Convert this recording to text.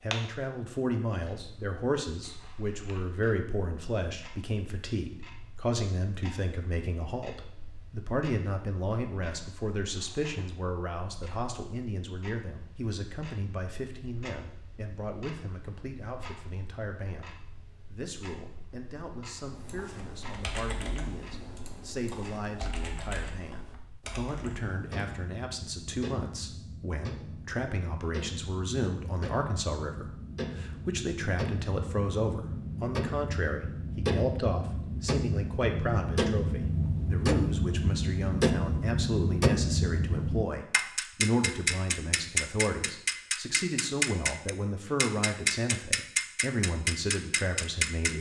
Having traveled 40 miles, their horses, which were very poor in flesh, became fatigued, causing them to think of making a halt. The party had not been long at rest before their suspicions were aroused that hostile Indians were near them. He was accompanied by 15 men and brought with him a complete outfit for the entire band. This rule, and doubtless some fearfulness on the part of the Indians, saved the lives of the entire band. The hunt returned after an absence of 2 months, when trapping operations were resumed on the Arkansas River, which they trapped until it froze over. On the contrary, he galloped off, seemingly quite proud of his trophy. The ruse which Mr. Young found absolutely necessary to employ in order to blind the Mexican authorities succeeded so well that when the fur arrived at Santa Fe, everyone considered the trappers had made